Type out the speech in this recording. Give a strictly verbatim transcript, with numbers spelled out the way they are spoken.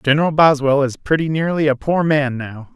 General Boswell is pretty nearly a poor man now.